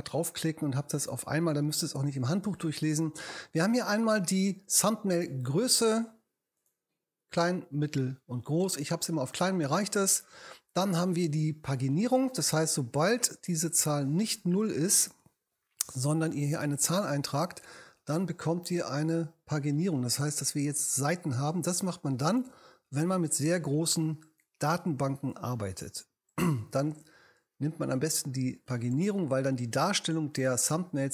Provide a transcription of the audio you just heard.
draufklicken und habt das auf einmal, dann müsst ihr es auch nicht im Handbuch durchlesen. Wir haben hier einmal die Thumbnail-Größe, klein, mittel und groß. Ich habe es immer auf klein, mir reicht das. Dann haben wir die Paginierung, das heißt, sobald diese Zahl nicht 0 ist, sondern ihr hier eine Zahl eintragt, dann bekommt ihr eine Paginierung. Das heißt, dass wir jetzt Seiten haben. Das macht man dann, wenn man mit sehr großen Datenbanken arbeitet. Dann nimmt man am besten die Paginierung, weil dann die Darstellung der Thumbnails